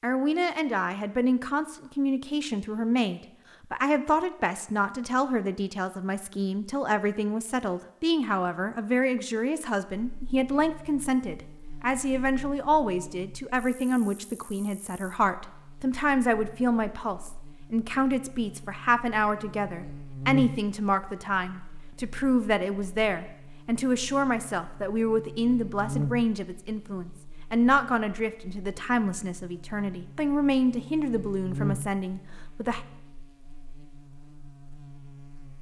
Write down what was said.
Erwina and I had been in constant communication through her maid, but I had thought it best not to tell her the details of my scheme till everything was settled. Being, however, a very luxurious husband, he at length consented, as he eventually always did, to everything on which the queen had set her heart. Sometimes I would feel my pulse, and count its beats for half an hour together, anything to mark the time, to prove that it was there, and to assure myself that we were within the blessed range of its influence, and not gone adrift into the timelessness of eternity. Nothing remained to hinder the balloon from ascending, but the